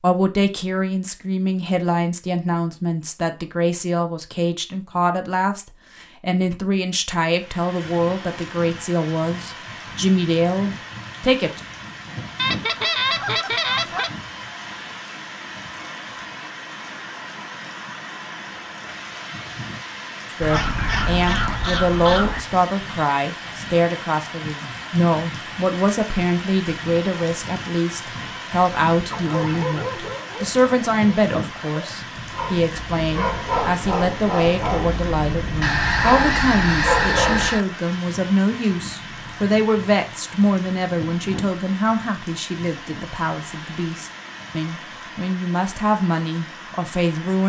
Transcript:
Or would they carry in screaming headlines the announcements that the gray seal was caged and caught at last, and in 3-inch type tell the world that the great seal was Jimmie Dale? Take it. Said Anne, with a low, startled cry, stared across the room. No, what was apparently the greater risk at least held out the only hope. The servants are in bed, of course, he explained, as he led the way toward the lighted room. All the kindness that she showed them was of no use, for they were vexed more than ever when she told them how happy she lived at the palace of the beast. When you must have money, or face ruin